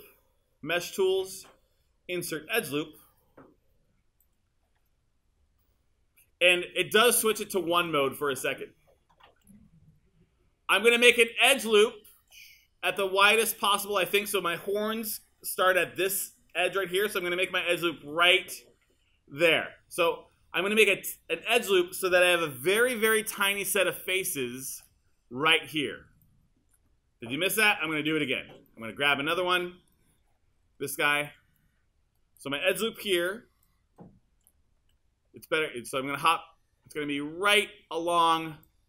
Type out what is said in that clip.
Mesh Tools, insert edge loop. And it does switch it to one mode for a second. I'm going to make an edge loop at the widest possible, I think. So my horns start at this edge right here. So I'm going to make my edge loop right there. So I'm going to make an edge loop so that I have a very, very tiny set of faces right here. Did you miss that? I'm going to do it again. I'm going to grab another one. This guy. So my edge loop here. It's better. So I'm going to hop. It's going to be right along